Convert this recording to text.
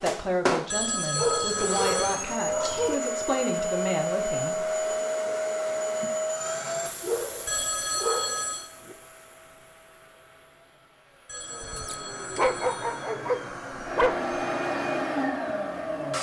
That clerical gentleman with the wide black hat who was explaining to the man with him.